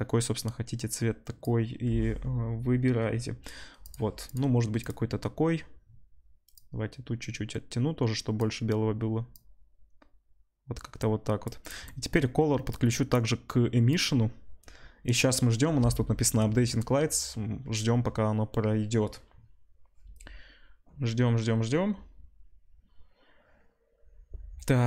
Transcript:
какой, собственно, хотите цвет, такой и выбираете. Вот, ну, может быть, какой-то такой. Давайте тут чуть-чуть оттяну тоже, чтобы больше белого было. Вот как-то вот так вот. И теперь Color подключу также к Emission. И сейчас мы ждем, у нас тут написано Updating Lights. Ждем, пока оно пройдет. Ждем.